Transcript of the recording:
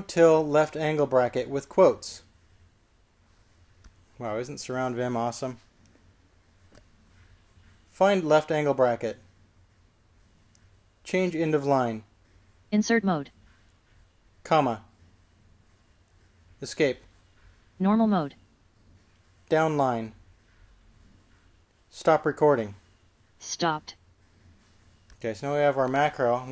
till left angle bracket with quotes. Wow, isn't Surround Vim awesome? Find left angle bracket. Change end of line. Insert mode. Comma. Escape. Normal mode. Down line. Stop recording. Stopped. Okay, so now we have our macro.